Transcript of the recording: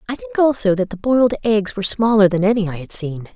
I think also that the boiled eggs were smaller than any I had seen.